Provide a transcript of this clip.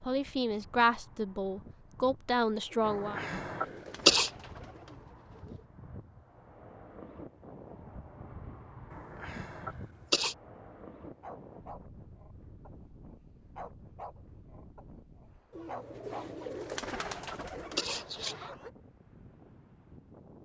Polyphemus grasped the bowl, gulped down the strong wine.